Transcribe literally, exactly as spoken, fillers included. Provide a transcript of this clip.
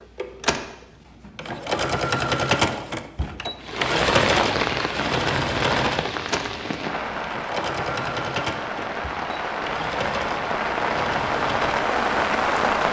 (no speech)